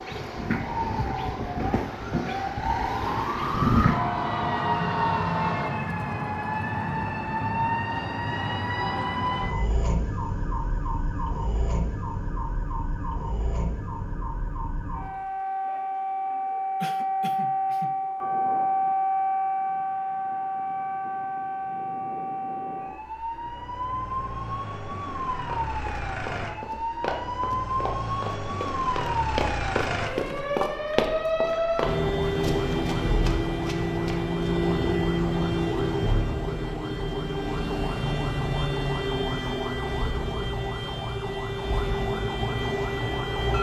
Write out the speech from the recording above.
(no speech)